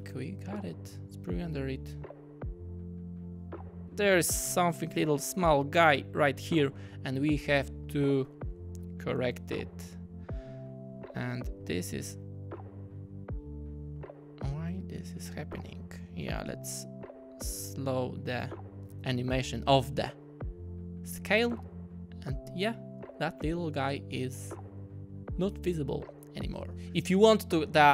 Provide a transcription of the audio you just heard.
We got it. Let's pre-render it. There's something little small guy right here, and we have to correct it. And this is why this is happening. Yeah, let's slow the animation of the scale, and yeah, that little guy is not visible anymore. If you want the